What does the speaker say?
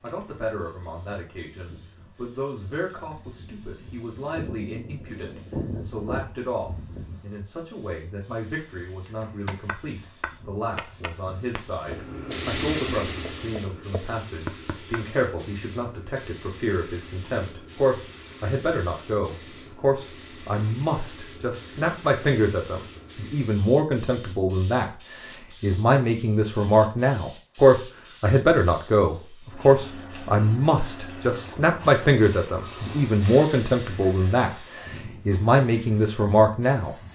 I got the better of him on that occasion, but though Zverkov was stupid, he was lively and impudent, and so laughed it off, and in such a way that my victory was not really complete. The laugh was on his side. I told the brother to screen him from the passage, being careful he should not detect it for fear of his contempt. Of course, I had better not go. Of course, I must just snap my fingers at them. And even more contemptible than that is my making this remark now. Of course, I had better not go. Of course, I must just snap my fingers at them. And even more contemptible than that is my making this remark now.